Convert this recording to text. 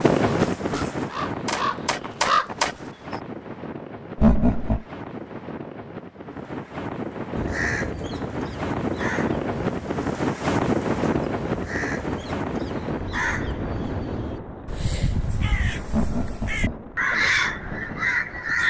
(no speech)